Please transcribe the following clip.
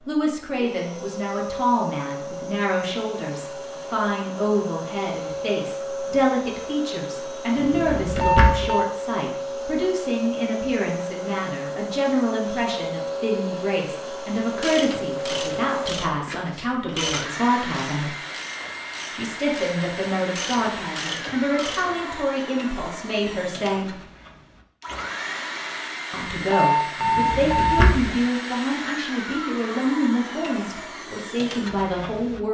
Louis Craven was now a tall man with narrow shoulders, fine oval head and face, delicate features, and a nervous look of short sight, producing in appearance and manner a general impression of thin grace and of a courtesy that was apt to pass unaccountably as sarcasm. She stiffened at the note of sarcasm, and a retaliatory impulse made her say, "To go. If they kill you, dear Fawn, I shall be here alone in the forest, forsaken by the whole world."